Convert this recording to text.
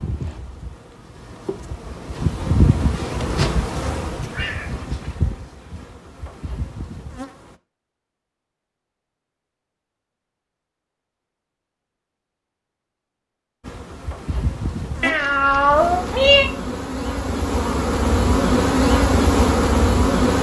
(no speech)